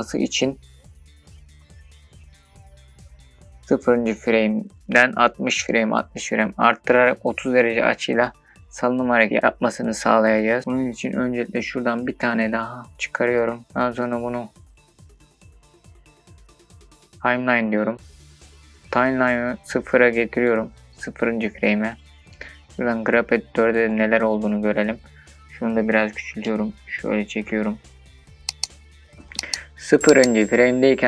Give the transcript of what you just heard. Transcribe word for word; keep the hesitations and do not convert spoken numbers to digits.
için sıfırıncı frame'den altmış frame altmış frame arttırarak otuz derece açıyla salınım hareketi yapmasını sağlayacağız. Bunun için öncelikle şuradan bir tane daha çıkarıyorum. Daha sonra bunu timeline diyorum. Timeline'ı sıfıra getiriyorum. sıfırıncı frame'e. Şuradan graph editörde neler olduğunu görelim. Şunu da biraz küçültüyorum. Şöyle çekiyorum. sıfırıncı frame'deyken